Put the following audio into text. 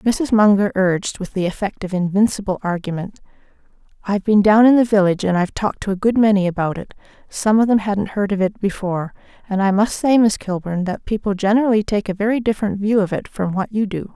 Mrs. Munger urged with the effect of invincible argument. "I've been down in the village, and I've talked to a good many about it. Some of them hadn't heard of it before, and I must say, Miss Kilburn, that people generally take a very different view of it from what you do."